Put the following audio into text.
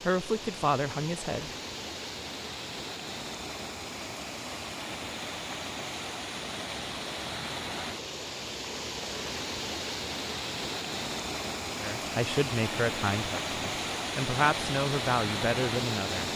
Her afflicted father hung his head. I should make her a kind husband, and perhaps know her value better than another.